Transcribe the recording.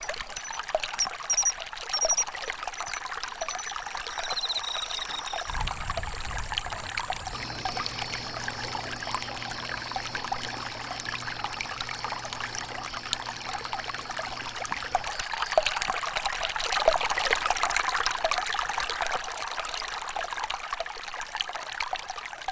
(no speech)